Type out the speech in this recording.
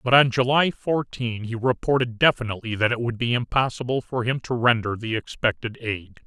but on July 14 he reported definitely that it would be impossible for him to render the expected aid.